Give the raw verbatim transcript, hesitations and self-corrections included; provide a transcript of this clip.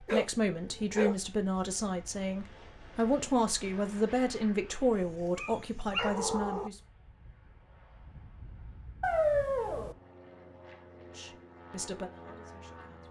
Next moment, he drew Mister Bernard aside, saying, "I want to ask you whether the bed in Victoria Ward occupied by this man who's..." Mister Bernard